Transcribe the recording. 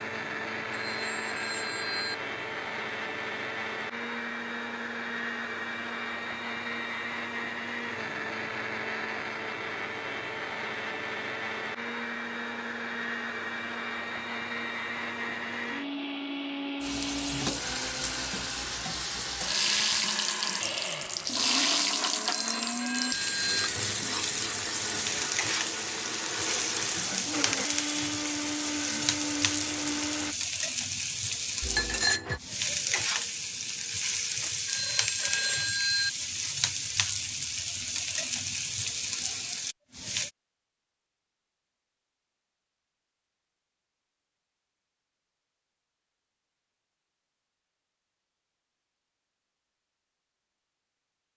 (no speech)